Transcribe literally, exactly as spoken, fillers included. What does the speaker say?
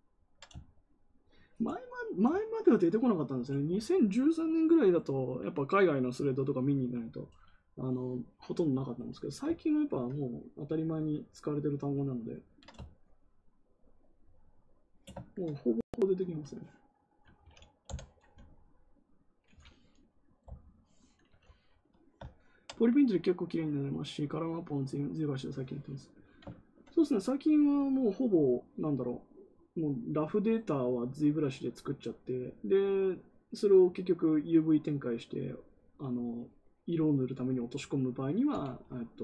前ま、前までは出てこなかったんですよね。にせんじゅうさんねんぐらいだと、やっぱ海外のスレッドとか見に行かないと、あの、ほとんどなかったんですけど、最近はやっぱもう当たり前に使われてる単語なので、もうほぼほぼ出てきますね。ポリペンチで結構綺麗になりますし、カラーマップも全部足で最近やってます。そうですね、最近はもうほぼ、なんだろう、もうラフデータは Z ブラシで作っちゃって、で、それを結局 ユーブイ 展開して、あの、色を塗るために落とし込む場合には、えっ